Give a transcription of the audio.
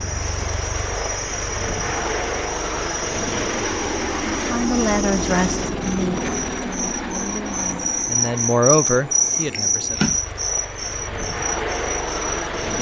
Find a letter addressed to me. And then, moreover, he had never said that.